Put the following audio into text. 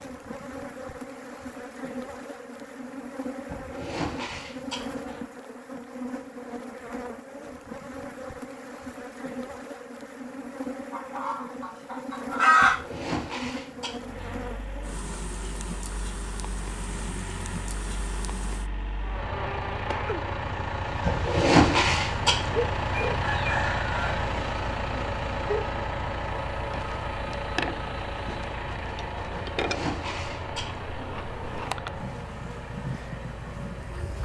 (no speech)